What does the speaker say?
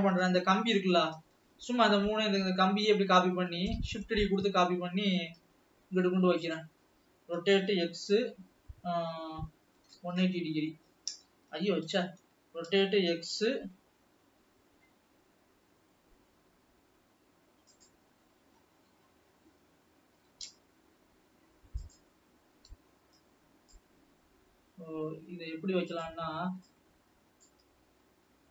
பண்றேன் இந்த கம்பி இருக்குல்ல சும்மா அந்த மூணு இந்த கம்பியை இப்படி காப்பி பண்ணி ஷிஃப்ட் டி கொடுத்து காப்பி பண்ணி இங்கிட்டு கொண்டு வைக்கிறேன் ரொட்டேட் எக்ஸ் 180 டிகிரி ஐயோ வச்சா ரொட்டேட் எக்ஸ் 180 இதை எப்படி வைக்கலாம்னா